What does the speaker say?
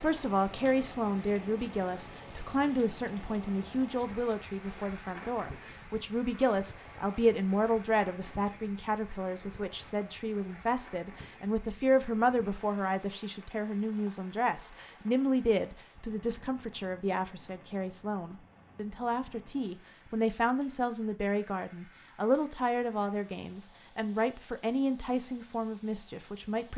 First of all, Carrie Sloane dared Ruby Gillis to climb to a certain point in the huge old willow tree before the front door, which Ruby Gillis, albeit in mortal dread of the fat green caterpillars with which said tree was infested, and with the fear of her mother before her eyes if she should tear her new muslin dress, nimbly did, to the discomfiture of the aforesaid Carrie Sloane, until after tea, when they found themselves in the berry garden, a little tired of all their games, and ripe for any enticing form of mischief which might